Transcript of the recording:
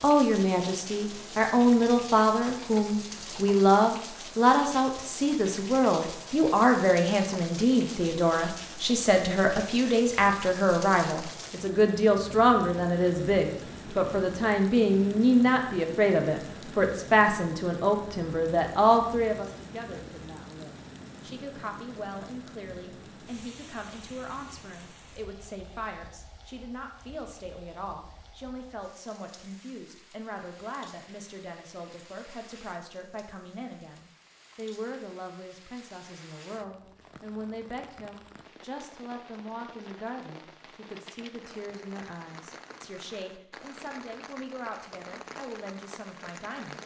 Oh, your majesty, our own little father, whom we love, let us out to see this world. You are very handsome indeed, Theodora, she said to her a few days after her arrival. It's a good deal stronger than it is big, but for the time being you need not be afraid of it, for it's fastened to an oak timber that all three of us together could not lift. She could copy well and clearly, and he could come into her aunt's room. It would save fires. She did not feel stately at all. She only felt somewhat confused, and rather glad that Mr. Dennis Oglethorpe had surprised her by coming in again. They were the loveliest princesses in the world, and when they begged him just to let them walk in the garden, he could see the tears in their eyes. It's your shade, and someday when we go out together, I will lend you some of my diamonds.